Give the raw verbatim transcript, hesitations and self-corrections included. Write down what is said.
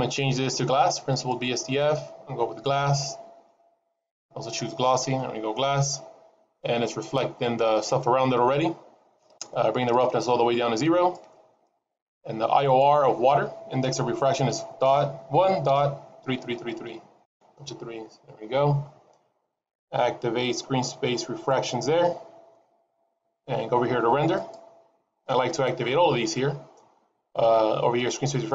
I'm going to change this to glass, Principal B S D F, and go with glass. Also choose glossy, and we go glass, and it's reflecting the stuff around it already. Uh, bring the roughness all the way down to zero, and the I O R of water, index of refraction, is dot one dot three three three three. Bunch of threes. There we go. Activate screen space refractions there, and go over here to render. I like to activate all of these here. Uh, over here, screen space refractions.